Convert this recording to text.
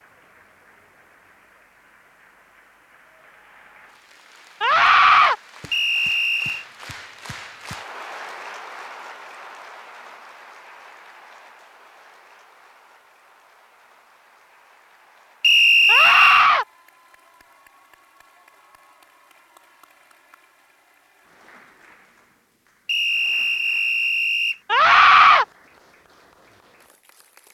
(no speech)